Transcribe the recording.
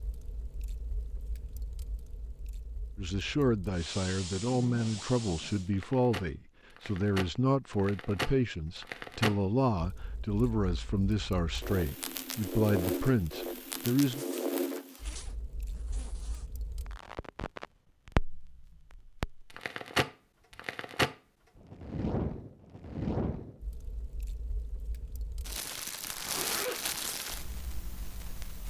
Is assured thy sire that all men in trouble should befall thee, so there is naught for it but patience, till Allah deliver us from this our strait. Replied the prince, there is